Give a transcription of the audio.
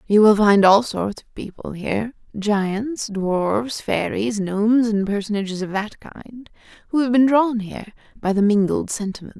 You will find all sorts of people here, giants, dwarves, fairies, gnomes, and personages of that kind, who have been drawn here by the mingled sentiments